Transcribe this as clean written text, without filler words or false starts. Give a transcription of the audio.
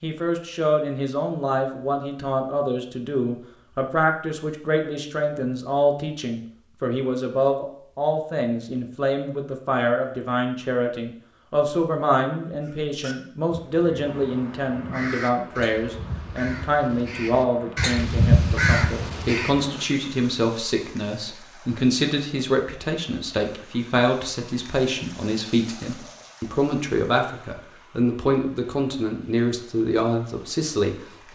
he first showed in his own life what he taught others to do, a practice which greatly strengthens all teaching, for he was above all things inflamed with the fire of divine charity, of sober mind and patient, most diligently intent on devout prayers, and kindly to all that came to him for comfort. He had constituted himself sick nurse, and considered his reputation at stake if he failed to set his patient on his feet again. The promontory of Africa, and the point of the continent nearest to the islands of Sicily,